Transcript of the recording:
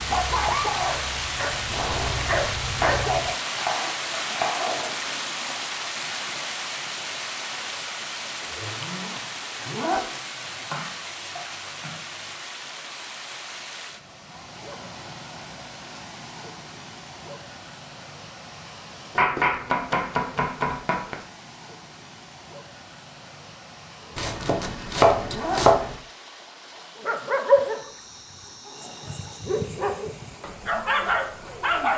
(no speech)